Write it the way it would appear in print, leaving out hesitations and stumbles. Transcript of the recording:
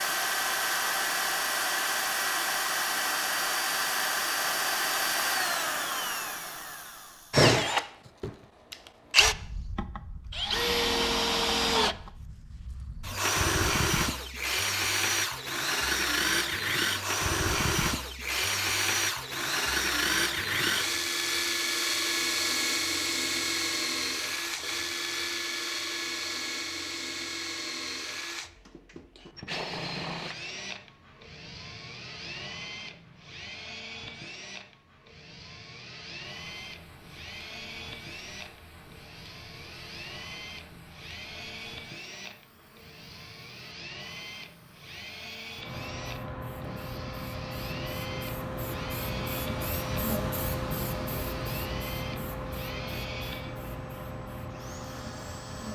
(no speech)